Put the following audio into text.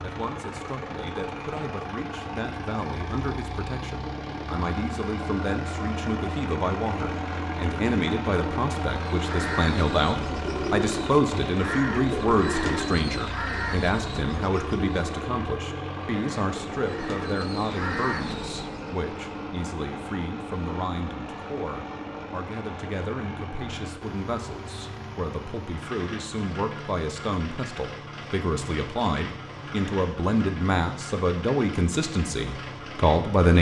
At once it struck me that could I but reach that valley under his protection, I might easily from thence reach Nukuhiva by water, and animated by the prospect which this plan held out, I disclosed it in a few brief words to the stranger, and asked him how it could be best accomplished. These are stripped of their nodding burdens, which, easily freed from the rind and core, are gathered together in capacious wooden vessels, where the pulpy fruit is soon worked by a stone pestle, vigorously applied, into a blended mass of a doughy consistency, called by the name